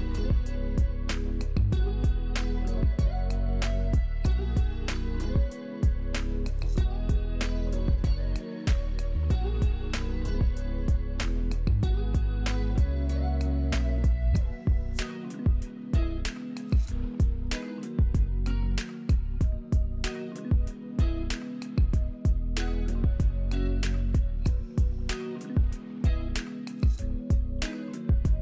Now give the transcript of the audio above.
(no speech)